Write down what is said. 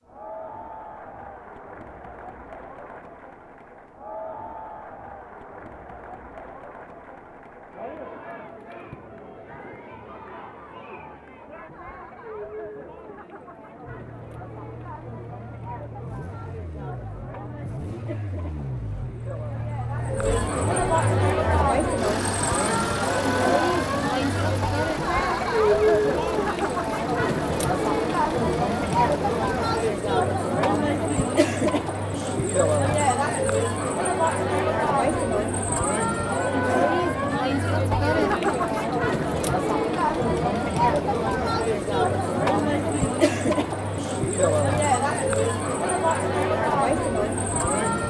(no speech)